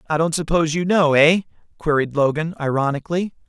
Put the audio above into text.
I don't suppose you know, eh? Queried Logan, ironically.